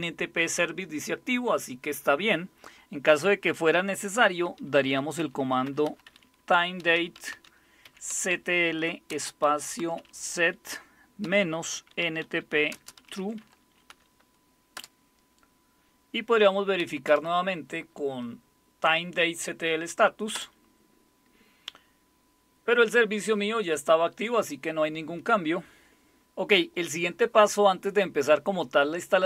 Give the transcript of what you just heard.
NTP Service dice activo, así que está bien. En caso de que fuera necesario, daríamos el comando timedate ctl espacio set menos NTP true. Y podríamos verificar nuevamente con timedate ctl status. Pero el servicio mío ya estaba activo, así que no hay ningún cambio. Ok, el siguiente paso antes de empezar como tal la instalación